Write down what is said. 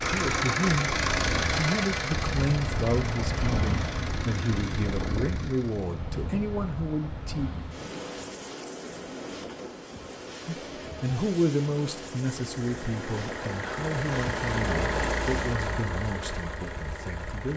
To him, he had it proclaimed throughout his kingdom that he would give a great reward to anyone who would teach and who were the most necessary people, and how he liked to live it was the most important thing to do.